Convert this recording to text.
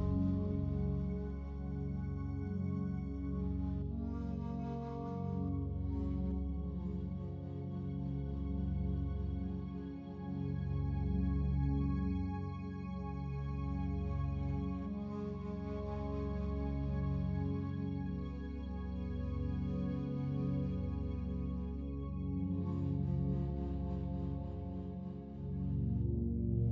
(no speech)